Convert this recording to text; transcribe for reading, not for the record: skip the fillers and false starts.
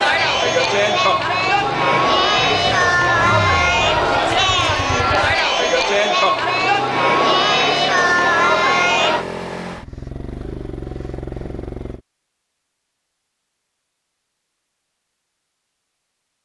(no speech)